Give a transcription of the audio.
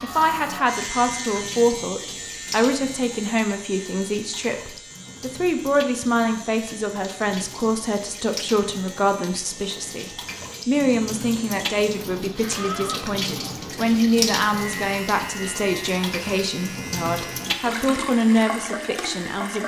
If I had had a particle of forethought, I would have taken home a few things each trip. The three broadly smiling faces of her friends caused her to stop short and regard them suspiciously. Miriam was thinking that David would be bitterly disappointed when he knew that Anne was going back to the States during vacation, had brought on a nervous affliction and was